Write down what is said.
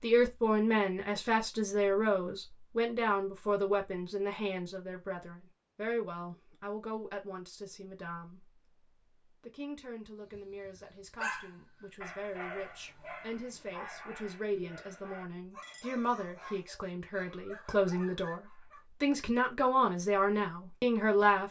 The Earth born Men, as fast as they arose, went down before the weapons in the hands of their brethren. "Very well, I will go at once to see Madame." The king turned to look in the mirrors at his costume, which was very rich, and his face, which was radiant as the morning. "Dear mother," he exclaimed hurriedly, closing the door, "things cannot go on as they are now." Seeing her laugh,